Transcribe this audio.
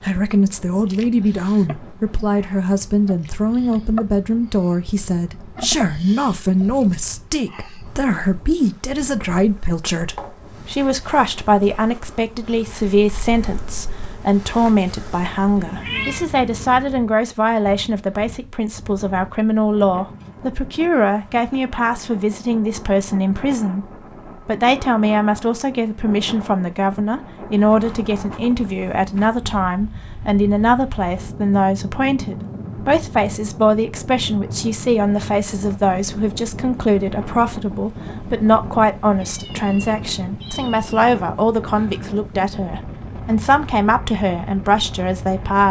"I reckon it's the old lady be down," replied her husband, and throwing open the bedroom door, he said, "Sure enough, and no mistake. There her be, dead as a dried pilchard." She was crushed by the unexpectedly severe sentence and tormented by hunger. This is a decided and gross violation of the basic principles of our criminal law. The procurer gave me a pass for visiting this person in prison, but they tell me I must also get permission from the governor in order to get an interview at another time and in another place than those appointed. Both faces bore the expression which you see on the faces of those who have just concluded a profitable but not quite honest transaction. Passing Maslova, all the convicts looked at her, and some came up to her and brushed her as they passed.